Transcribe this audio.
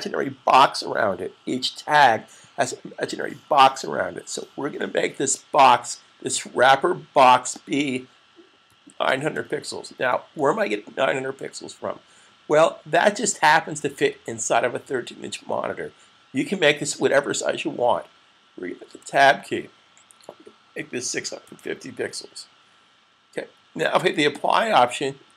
imaginary box around it. Each tag has an imaginary box around it. So we're going to make this box, this wrapper box, be 900 pixels. Now, where am I getting 900 pixels from? Well, that just happens to fit inside of a 13-inch monitor. You can make this whatever size you want. We're going to hit the tab key. Make this 650 pixels. Okay. Now, if I hit the apply option,